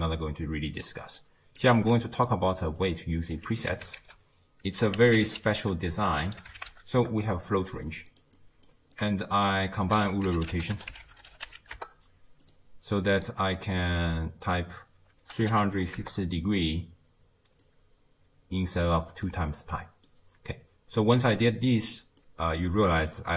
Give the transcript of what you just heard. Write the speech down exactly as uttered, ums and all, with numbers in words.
not going to really discuss. Here I'm going to talk about a way to use a preset. It's a very special design. So we have float range, and I combine Euler rotation so that I can type three hundred sixty degree instead of two times pi. Okay, so once I did this, uh, you realize I